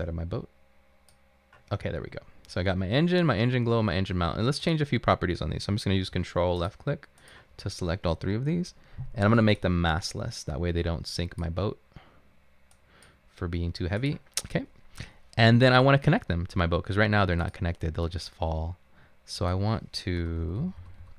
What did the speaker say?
Out of my boat. Okay, there we go. So I got my engine glow, my engine mount. And let's change a few properties on these. So I'm just going to use Control left click to select all three of these. And I'm going to make them massless. That way they don't sink my boat for being too heavy. Okay. And then I want to connect them to my boat because right now they're not connected. They'll just fall. So I want to